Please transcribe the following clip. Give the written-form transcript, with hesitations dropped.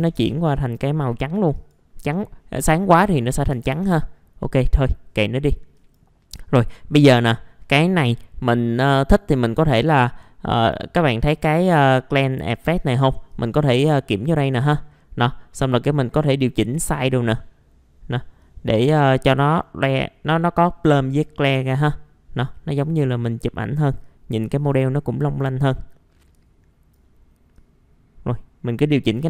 nó chuyển qua thành cái màu trắng luôn. Trắng sáng quá thì nó sẽ thành trắng ha. Ok, thôi kệ nó đi. Rồi bây giờ nè, cái này mình thích thì mình có thể là các bạn thấy cái Blend Effect này không? Mình có thể kiểm vô đây nè ha. Đó, xong rồi cái mình có thể điều chỉnh size đâu nè. Đó, để cho nó có plum với clear ra ha. Đó, nó giống như là mình chụp ảnh hơn. Nhìn cái model nó cũng long lanh hơn. Rồi, mình cứ điều chỉnh cái